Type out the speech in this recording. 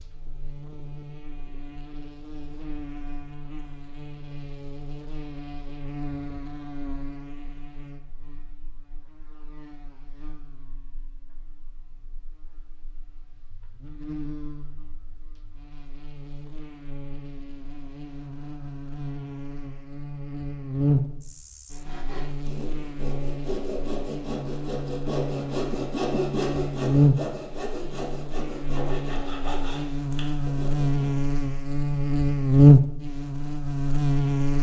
(no speech)